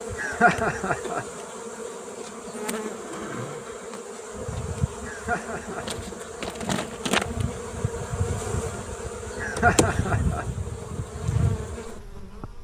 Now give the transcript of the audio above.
(no speech)